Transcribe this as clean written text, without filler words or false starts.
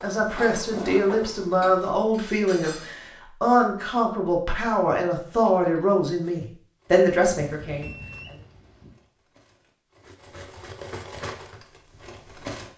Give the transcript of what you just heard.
as I pressed her dear lips to mine, the old feeling of unconquerable power and authority rose in me. Then the dressmaker came.